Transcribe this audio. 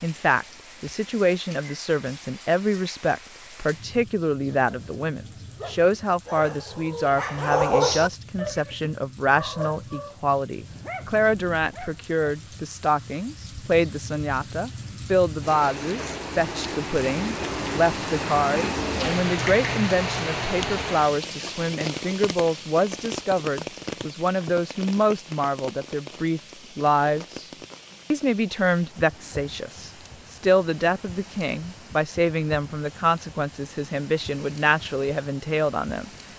In fact, the situation of the servants in every respect, particularly that of the women, shows how far the Swedes are from having a just conception of rational equality. Clara Durrant procured the stockings, played the sonata, filled the vases, fetched the pudding, left the cards, and when the great invention of paper flowers to swim in finger bowls was discovered, was one of those who most marveled at their brief lives. These may be termed vexatious. Still, the death of the king, by saving them from the consequences his ambition would naturally have entailed on them,